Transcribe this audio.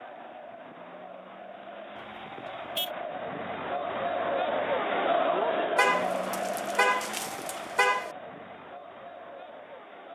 (no speech)